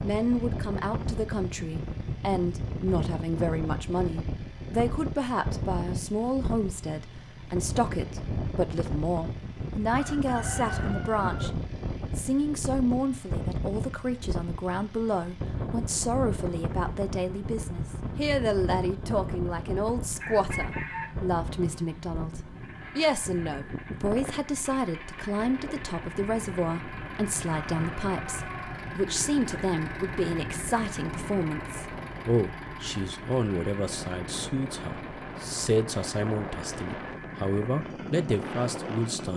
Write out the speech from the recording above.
men would come out to the country, and, not having very much money, they could perhaps buy a small homestead and stock it, but little more. The nightingale sat on the branch, singing so mournfully that all the creatures on the ground below went sorrowfully about their daily business. "Hear the laddie talking like an old squatter," laughed Mr. McDonald. "Yes and no." The boys had decided to climb to the top of the reservoir and slide down the pipes, which seemed to them would be an exciting performance. "Oh, she's on whatever side suits her," said Sir Simon testily. "However, let the first wood stand